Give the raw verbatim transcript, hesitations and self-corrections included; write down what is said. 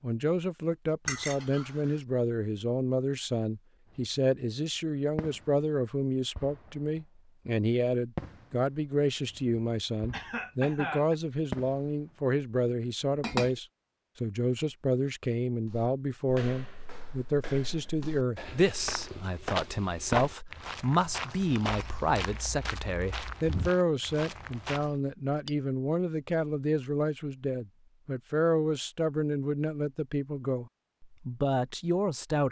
When Joseph looked up and saw Benjamin his brother, his own mother's son, he said, "Is this your youngest brother of whom you spoke to me?" And he added, "God be gracious to you, my son." Then because of his longing for his brother, he sought a place. So Joseph's brothers came and bowed before him with their faces to the earth. "This," I thought to myself, "must be my private secretary." Then Pharaoh sent and found that not even one of the cattle of the Israelites was dead. But Pharaoh was stubborn and would not let the people go. "But your stout